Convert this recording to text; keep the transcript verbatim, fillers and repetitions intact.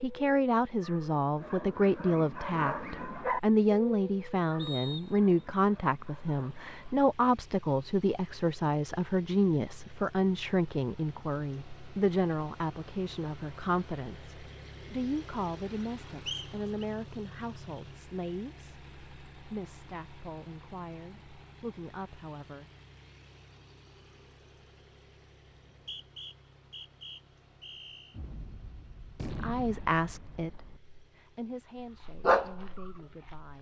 He carried out his resolve with a great deal of tact, and the young lady found in renewed contact with him no obstacle to the exercise of her genius for unshrinking inquiry, the general application of her confidence. "Do you call the domestics in an American household slaves?" Miss Stackpole inquired, looking up, however. His eyes asked it, and his hand shake when he bade me good-bye.